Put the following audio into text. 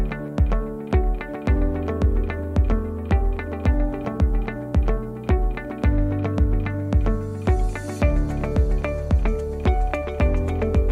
(no speech)